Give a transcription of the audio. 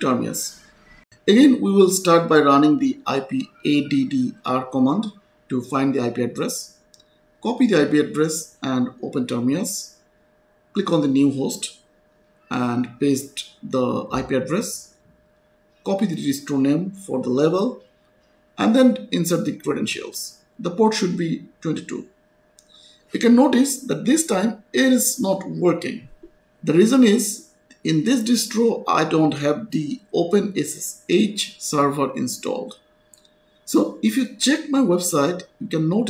Termius. Again, we will start by running the ipaddr command to find the IP address. Copy the IP address and open Termius. Click on the new host and paste the IP address. Copy the distro name for the level and then insert the credentials. The port should be 22. You can notice that this time it is not working. The reason is, in this distro I don't have the OpenSSH server installed. So if you check my website, you can notice